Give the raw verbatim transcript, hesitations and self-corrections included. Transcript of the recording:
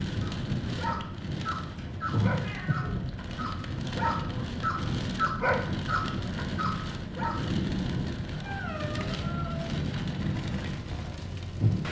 (no speech)